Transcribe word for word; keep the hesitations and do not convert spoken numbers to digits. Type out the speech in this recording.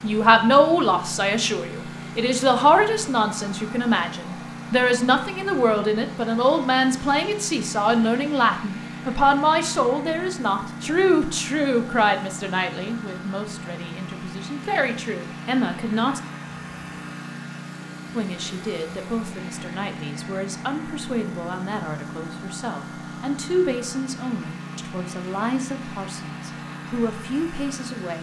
You have no loss, I assure you. It is the horridest nonsense you can imagine. There is nothing in the world in it but an old man's playing at seesaw and learning Latin. Upon my soul, there is not. True, true, cried Mister Knightley, with most ready interposition. Very true. Emma could not, wing as she did, that both the Mister Knightleys were as unpersuadable on that article as herself, and two basins only, towards Eliza Parsons, who a few paces away